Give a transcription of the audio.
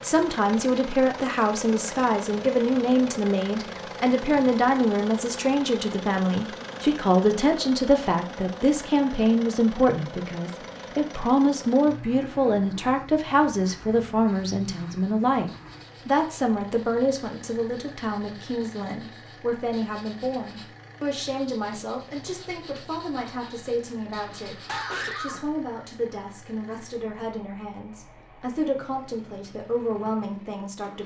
Sometimes he would appear at the house in disguise and give a new name to the maid, and appear in the dining room as a stranger to the family. She called attention to the fact that this campaign was important because it promised more beautiful and attractive houses for the farmers and townsmen alike. That summer, the Burneys went to the little town of King's Lynn, where Fanny had been born. I was ashamed of myself, and just think what Father might have to say to me about it. She swung about to the desk and rested her head in her hands, as though to contemplate the overwhelming thing start to